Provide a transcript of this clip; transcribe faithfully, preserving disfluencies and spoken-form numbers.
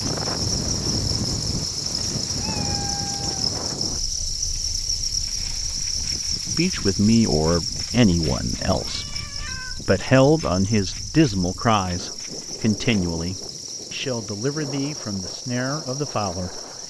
Speech with me or anyone else, but held on his dismal cries continually, shall deliver thee from the snare of the fowler,